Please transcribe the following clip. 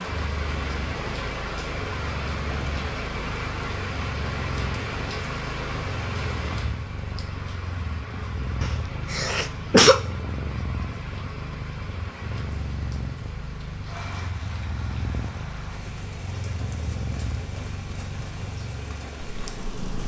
(no speech)